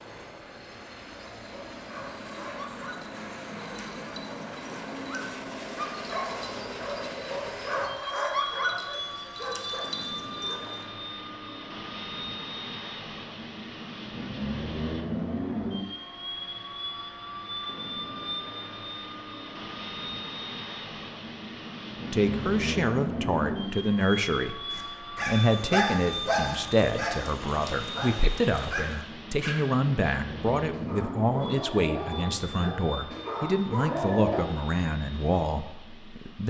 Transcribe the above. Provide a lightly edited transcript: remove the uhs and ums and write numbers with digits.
take her share of tart to the nursery, and had taken it instead to her brother. We picked it up and, taking a run back, brought it with all its weight against the front door. He didn't like the look of Moran and Wall.